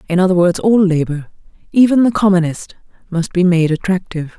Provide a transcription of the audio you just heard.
In other words, all labor, even the commonest, must be made attractive.